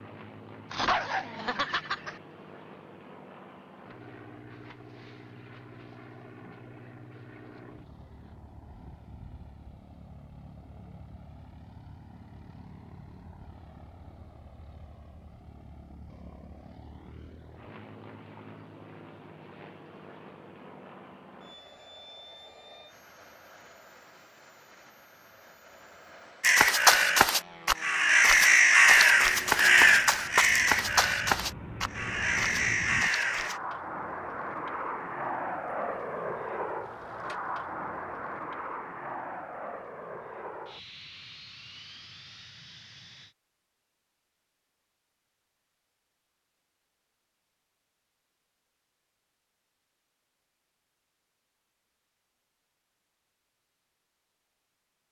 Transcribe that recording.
(no speech)